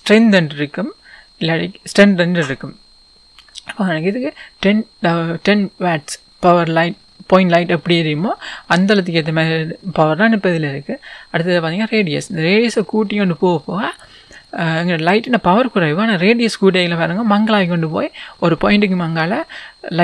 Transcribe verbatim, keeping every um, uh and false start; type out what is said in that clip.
Strength என்று இருக்கும், இல்லாட்டி ஸ்ட்ரென்த் என்று இருக்கும். அப்போ எனக்கு இதுக்கு ten ten watts power light point light எப்படி எரியுமோ அந்த அளவுக்கு ஏற்ற மாதிரி பவர் தான் இப்போ இதில் இருக்குது. அடுத்தது பார்த்திங்கன்னா ரேடியஸ். இந்த ரேடியஸை கூட்டி கொண்டு போக போக எங்கள் லைட்டின பவர் குறைவு, ஆனால் ரேடியஸ் கூட்டையில் பாருங்கள் மங்களாகி கொண்டு போய் ஒரு பாயிண்ட்டுக்கு மங்கால